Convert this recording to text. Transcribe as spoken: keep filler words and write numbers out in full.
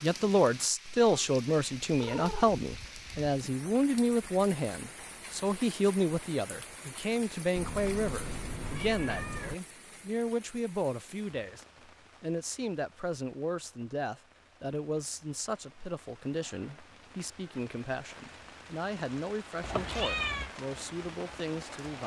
Yet the Lord still showed mercy to me and upheld me, and as he wounded me with one hand, so he healed me with the other. We came to Banquet River again that day, near which we abode a few days, and it seemed at present worse than death, that it was in such a pitiful condition, he speaking compassion, and I had no refreshment for it, nor suitable things to revive.